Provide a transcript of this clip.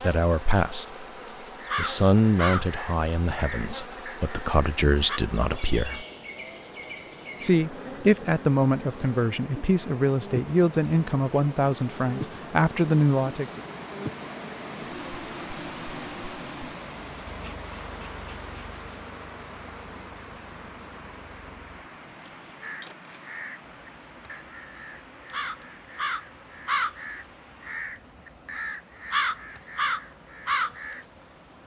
That hour passed. The sun mounted high in the heavens, but the cottagers did not appear. See, if at the moment of conversion a piece of real estate yields an income of 1,000 francs, after the new law takes it.